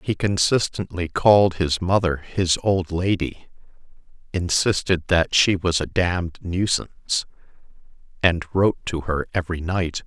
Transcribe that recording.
He consistently called his mother his old lady, insisted that she was a damned nuisance, and wrote to her every night